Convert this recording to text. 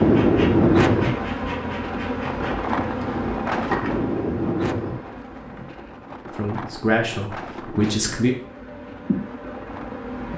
from Gresham, which is clear.